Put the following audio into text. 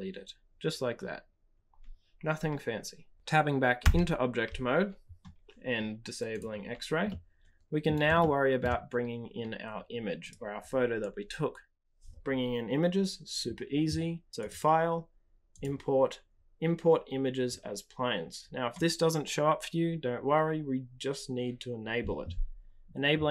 delete it. Just like that. Nothing fancy. Tabbing back into object mode and disabling X-ray, we can now worry about bringing in our image or our photo that we took. Bringing in images, super easy. So File, Import images as planes. Now, if this doesn't show up for you, don't worry, we just need to enable it. Enabling